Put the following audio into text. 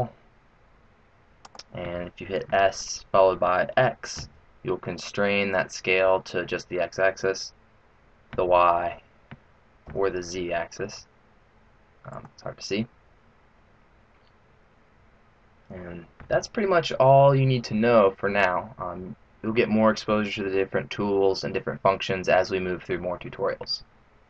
and if you hit S followed by X, you'll constrain that scale to just the X-axis, the Y, or the Z-axis. It's hard to see. And that's pretty much all you need to know for now. You'll get more exposure to the different tools and different functions as we move through more tutorials.